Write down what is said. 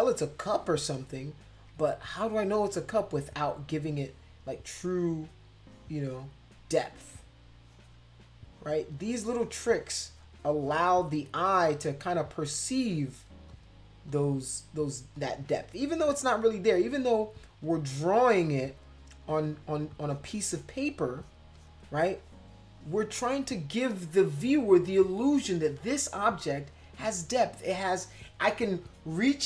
it's a cup or something, but how do I know it's a cup without giving it like true, you know, depth, right? These little tricks allow the eye to kind of perceive that depth, even though it's not really there, even though we're drawing it on a piece of paper, right? We're trying to give the viewer the illusion that this object has depth. I can reach